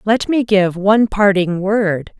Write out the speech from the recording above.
Let me give one parting word.